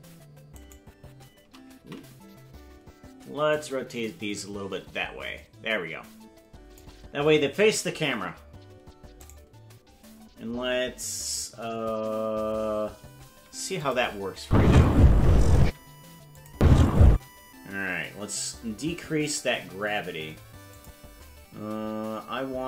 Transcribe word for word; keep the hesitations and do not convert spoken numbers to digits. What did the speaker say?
Let's rotate these a little bit that way. There we go. That way they face the camera. And let's uh, see how that works right now. Alright, let's decrease that gravity. Uh, I want